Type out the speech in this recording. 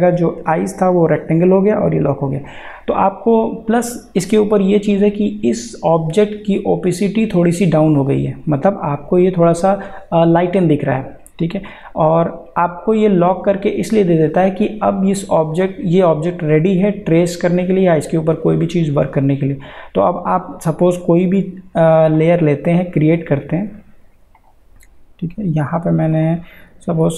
जो आइस था वो रेक्टेंगल हो गया और ये लॉक हो गया। तो आपको प्लस इसके ऊपर ये चीज़ है कि इस ऑब्जेक्ट की ओपेसिटी थोड़ी सी डाउन हो गई है, मतलब आपको ये थोड़ा सा लाइटन दिख रहा है, ठीक है। और आपको ये लॉक करके इसलिए दे देता है कि अब ये ऑब्जेक्ट रेडी है ट्रेस करने के लिए या इसके ऊपर कोई भी चीज़ वर्क करने के लिए। तो अब आप सपोज़ कोई भी लेयर लेते हैं, क्रिएट करते हैं, ठीक है। यहाँ पे मैंने सपोज़